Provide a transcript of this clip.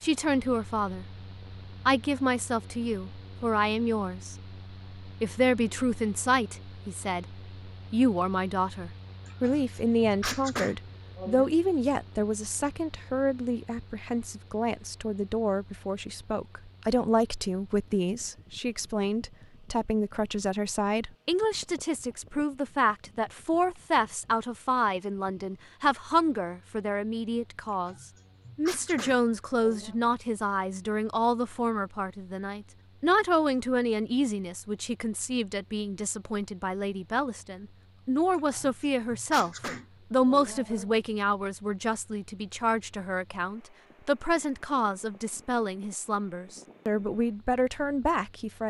She turned to her father. I give myself to you, for I am yours. If there be truth in sight, he said, you are my daughter. Relief in the end conquered, though even yet there was a second hurriedly apprehensive glance toward the door before she spoke. I don't like to, with these, she explained, tapping the crutches at her side. English statistics prove the fact that 4 thefts out of 5 in London have hunger for their immediate cause. Mr. Jones closed not his eyes during all the former part of the night, not owing to any uneasiness which he conceived at being disappointed by Lady Bellaston, nor was Sophia herself, though most of his waking hours were justly to be charged to her account, the present cause of dispelling his slumbers. But we'd better turn back, he fretted.